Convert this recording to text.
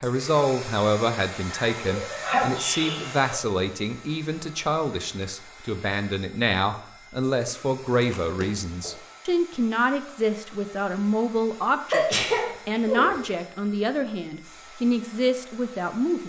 Her resolve, however, had been taken, and it seemed vacillating even to childishness to abandon it now, unless for graver reasons. Action cannot exist without a mobile object, and an object, on the other hand, can exist without movement.